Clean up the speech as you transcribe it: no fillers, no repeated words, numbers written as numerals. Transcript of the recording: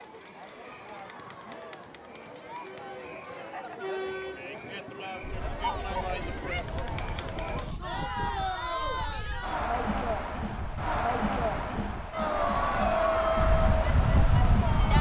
(no speech)